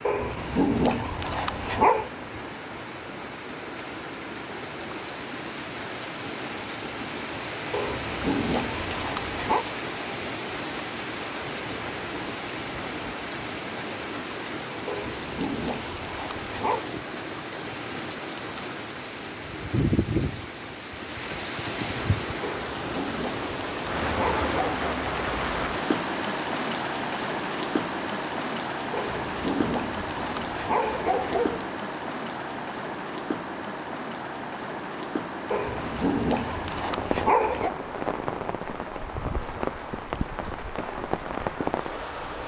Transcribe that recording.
(no speech)